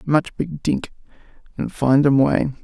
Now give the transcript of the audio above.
much big dink and find them way.